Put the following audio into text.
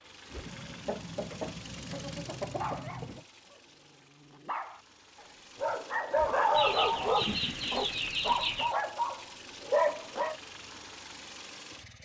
(no speech)